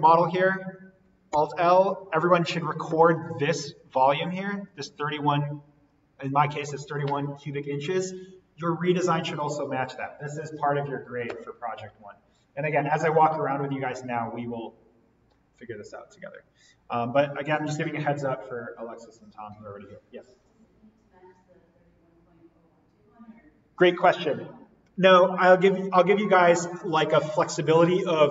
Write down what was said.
model here, Alt-L, everyone should record this volume here, this 31, in my case, it's 31 cubic inches. Your redesign should also match that. This is part of your grade for project 1. And again, as I walk around with you guys now, we will figure this out together. But again, I'm just giving a heads up for Alexis and Tom who are already here. Yes? Great question. No, I'll give you guys like a flexibility of